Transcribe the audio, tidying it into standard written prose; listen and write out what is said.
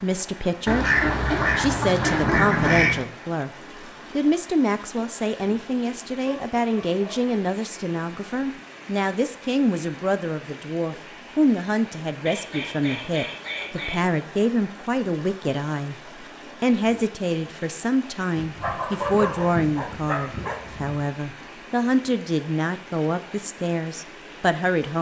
"Mr. Pitcher," she said to the confidential clerk, "did Mr. Maxwell say anything yesterday about engaging another stenographer?" Now this king was a brother of the dwarf whom the hunter had rescued from the pit. The parrot gave him quite a wicked eye, and hesitated for some time before drawing the card. However, the hunter did not go up the stairs, but hurried home.